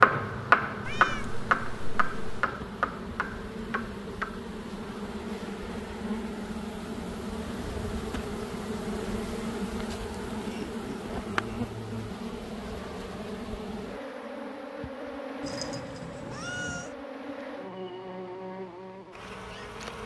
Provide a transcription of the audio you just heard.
(no speech)